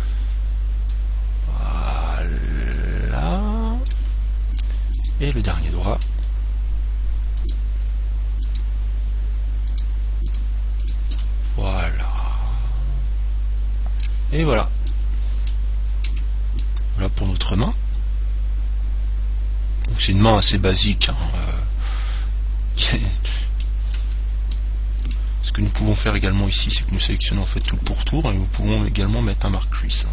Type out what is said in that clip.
Voilà. Et le dernier doigt. Voilà. Et voilà. Voilà pour notre main. Donc c'est une main assez basique. Ce que nous pouvons faire également ici, c'est que nous sélectionnons en fait tout le pourtour et nous pouvons également mettre un marque-cuisse.